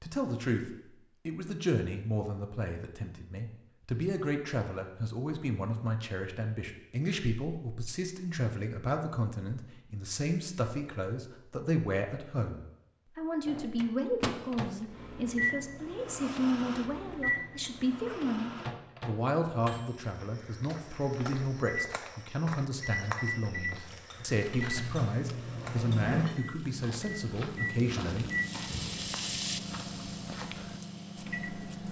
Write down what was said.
To tell the truth, it was the journey more than the play that tempted me. To be a great traveller has always been one of my cherished ambitions. English people will persist in travelling about the continent in the same stuffy clothes that they wear at home. I want you to be ready because, in the first place, if you are not well, I should be very unhappy. The wild heart of the traveller does not throb within your breast. You cannot understand his longings. He said he was surprised because a man who could be so sensible occasionally